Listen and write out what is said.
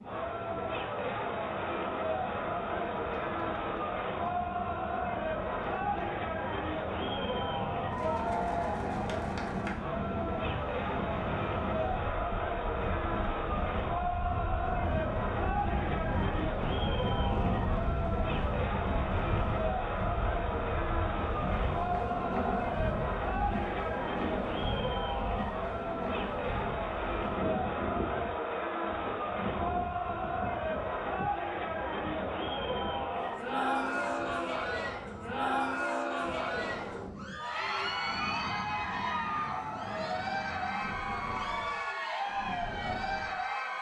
(no speech)